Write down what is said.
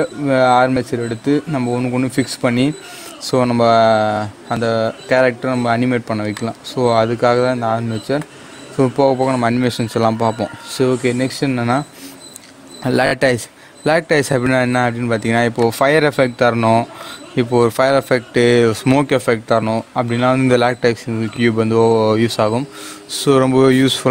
Armature எடுத்து நம்ம ஒன்றுக்கு ஒன்று ஃபிக்ஸ் பண்ணி ஸோ நம்ம அந்த கேரக்டரை நம்ம அனிமேட் பண்ண வைக்கலாம். ஸோ அதுக்காக தான் இந்த ஆர்மேச்சர். ஸோ போக போக நம்ம அனிமேஷன்ஸ் எல்லாம் பார்ப்போம். ஸோ ஓகே, நெக்ஸ்ட் என்னென்னா லேட்டைஸ். லேட்டைஸ் அப்படின்னா என்ன அப்படின்னு பார்த்தீங்கன்னா, இப்போது ஃபயர் எஃபெக்ட் தரணும், இப்போது ஒரு ஃபயர் எஃபெக்ட்டு, ஸ்மோக் எஃபெக்ட் தரணும் அப்படின்னா இந்த லேட்டைஸ் கியூப் வந்து யூஸ் ஆகும். ஸோ ரொம்ப யூஸ்ஃபுல்.